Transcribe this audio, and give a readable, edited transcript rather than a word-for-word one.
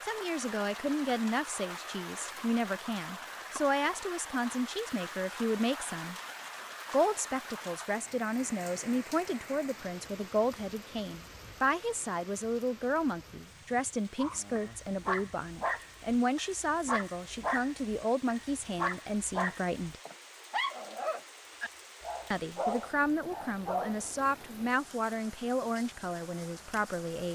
Some years ago, I couldn't get enough sage cheese. We never can. So I asked a Wisconsin cheesemaker if he would make some. Gold spectacles rested on his nose, and he pointed toward the prince with a gold-headed cane. By his side was a little girl monkey, dressed in pink skirts and a blue bonnet. And when she saw Zingle, she clung to the old monkey's hand and seemed frightened. Nutty, with a crumb that will crumble and a soft, mouth-watering pale orange color when it is properly aged.